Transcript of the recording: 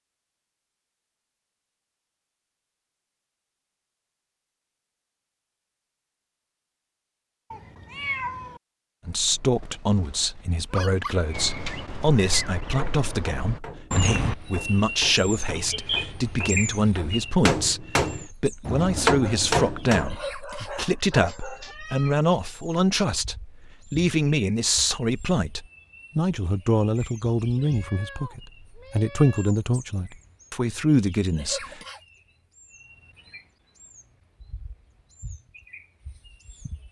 and stalked onwards in his borrowed clothes. On this I plucked off the gown, and he, with much show of haste, did begin to undo his points. But when I threw his frock down, he clipped it up and ran off, all untrussed, leaving me in this sorry plight. Nigel had drawn a little golden ring from his pocket, and it twinkled in the torchlight. Halfway through the giddiness,